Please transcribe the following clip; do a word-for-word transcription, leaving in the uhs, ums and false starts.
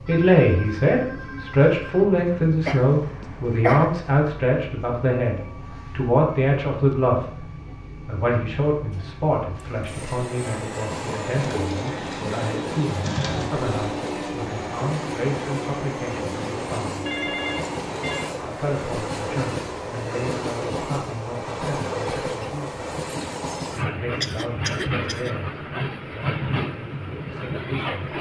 It lay, he said, stretched full length in the snow, with the arms outstretched above the head, toward the edge of the bluff. And when he showed me the spot, it flashed upon me that it was the identical one that I had seen the other night, with his arms raised in supplication to his father. I fell upon the church, and gazed over the passing of the sense of the I hated out the air.